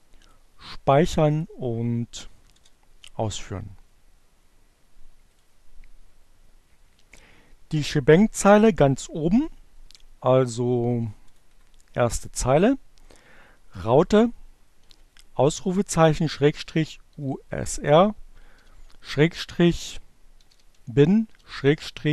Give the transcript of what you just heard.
Speichern und ausführen. Die Shebang-Zeile ganz oben, also erste Zeile, Raute, Ausrufezeichen, Schrägstrich, USR, Schrägstrich, bin, Schrägstrich,